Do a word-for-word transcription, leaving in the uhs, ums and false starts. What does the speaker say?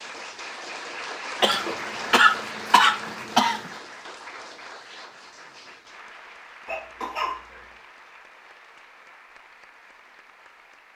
(no speech)